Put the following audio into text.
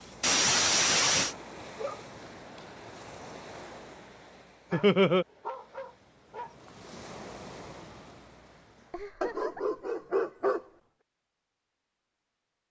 (no speech)